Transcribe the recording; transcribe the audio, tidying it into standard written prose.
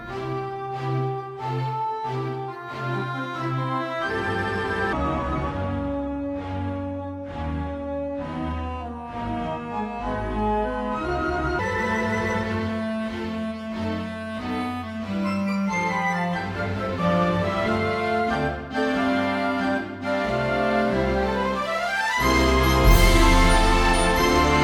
(no speech)